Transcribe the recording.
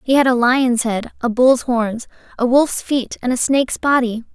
He had a lion's head, a bull's horns, a wolf's feet, and a snake's body.